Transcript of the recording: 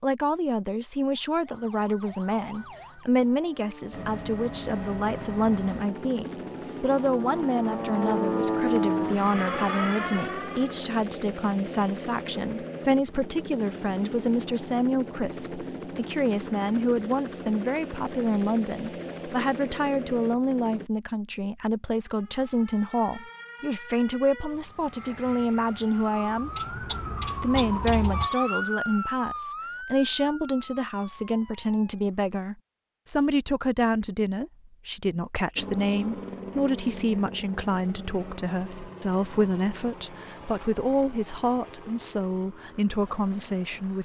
Like all the others, he was sure that the rider was a man, amid many guesses as to which of the lights of London it might be. But although one man after another was credited with the honor of having written it, each had to decline satisfaction. Fanny's particular friend was a Mr. Samuel Crisp, a curious man who had once been very popular in London, but had retired to a lonely life in the country at a place called Chesington Hall. "You'd faint away upon the spot if you could only imagine who I am." The maid, very much startled, let him pass, and he shambled into the house, again pretending to be a beggar. Somebody took her down to dinner. She did not catch the name, nor did he seem much inclined to talk to her. With an effort, but with all his heart and soul, into a conversation with